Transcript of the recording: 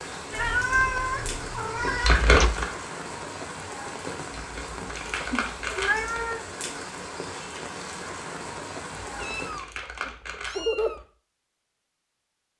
(no speech)